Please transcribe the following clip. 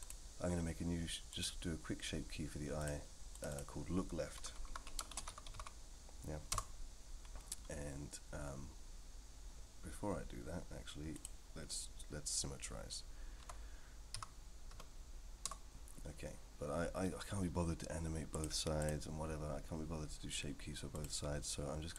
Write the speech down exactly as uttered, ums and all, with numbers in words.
I'm going to make a new, just do a quick shape key for the eye uh, called look left. Yeah. And um, before I do that, actually, let's let's symmetrize. Okay, but I, I, I can't be bothered to animate both sides and whatever. I can't be bothered to do shape keys for both sides, so I'm just